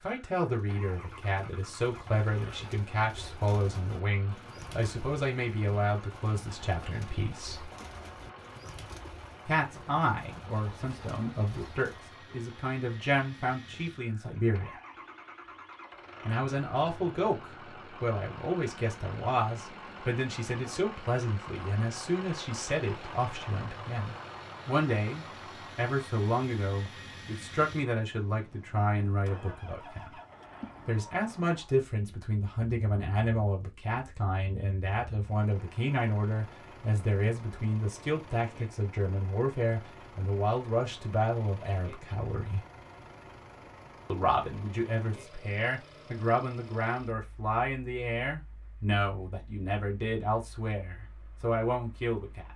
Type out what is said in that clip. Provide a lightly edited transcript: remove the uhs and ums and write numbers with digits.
If I tell the reader of a cat that is so clever that she can catch swallows on the wing, I suppose I may be allowed to close this chapter in peace. Cat's eye, or sunstone of the dirt, is a kind of gem found chiefly in Siberia. And I was an awful gowk. Well, I always guessed I was, but then she said it so pleasantly, and as soon as she said it, off she went again. One day, ever so long ago, it struck me that I should like to try and write a book about cat. There's as much difference between the hunting of an animal of the cat kind and that of one of the canine order as there is between the skilled tactics of German warfare and the wild rush to battle of Arab cavalry. Robin, did you ever spare a grub on the ground or fly in the air? No, that you never did, I'll swear. So I won't kill the cat.